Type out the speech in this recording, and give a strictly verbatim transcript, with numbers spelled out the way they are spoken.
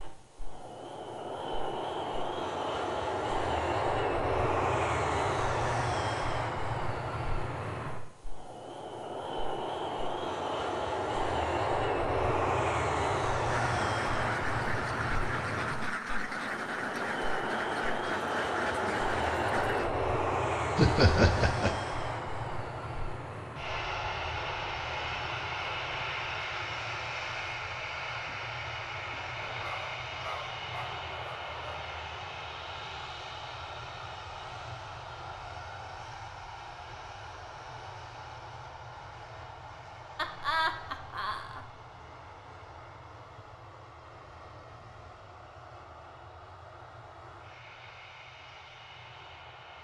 (no speech)